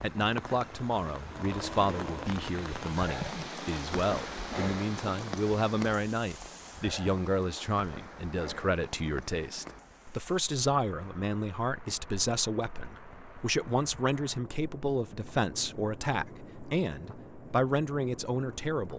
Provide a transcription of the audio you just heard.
At 9 o'clock tomorrow, Rita's father will be here with the money. It is well. In the meantime, we will have a merry night. This young girl is charming, and does credit to your taste. The first desire of a manly heart is to possess a weapon, which at once renders him capable of defense or attack, and, by rendering its owner terrible,